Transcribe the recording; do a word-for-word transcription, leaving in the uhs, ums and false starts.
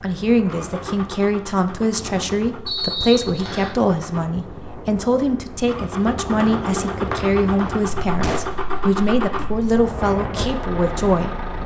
On hearing this, the king carried Tom to his treasury, the place where he kept all his money, and told him to take as much money as he could carry home to his parents, which made the poor little fellow caper with joy.